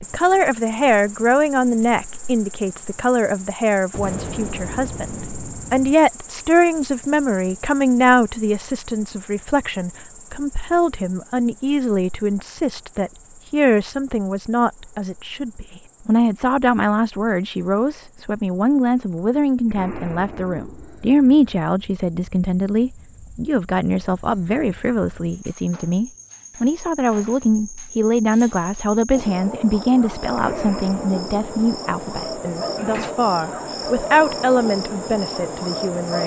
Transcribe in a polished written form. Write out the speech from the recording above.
The color of the hair growing on the neck indicates the color of the hair of one's future husband. And yet, stirrings of memory, coming now to the assistance of reflection, compelled him uneasily to insist that here something was not as it should be. When I had sobbed out my last word, she rose, swept me one glance of withering contempt, and left the room. "Dear me, child," she said discontentedly, "you have gotten yourself up very frivolously, it seems to me." When he saw that I was looking, he laid down the glass, held up his hands, and began to spell out something in a deaf-mute alphabet. Thus far, without element of benefit to the human race.